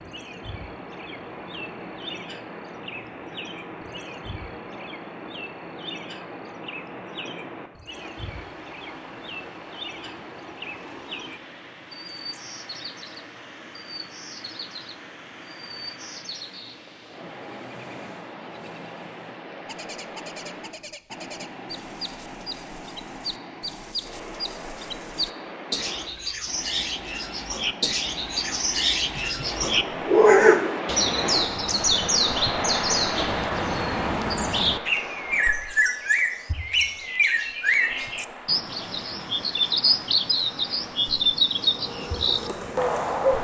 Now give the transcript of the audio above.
(no speech)